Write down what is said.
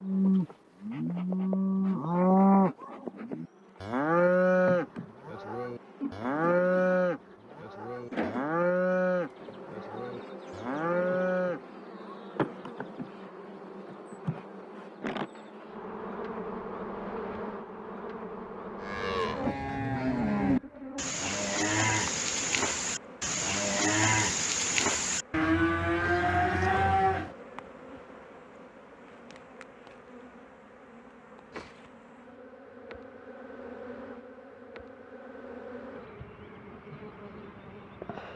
Go